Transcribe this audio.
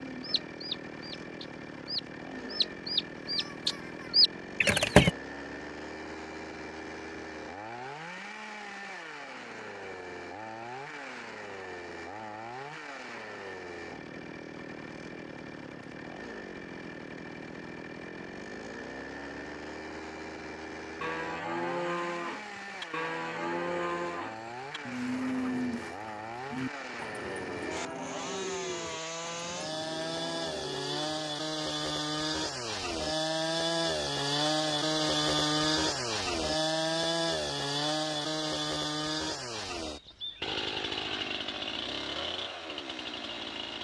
(no speech)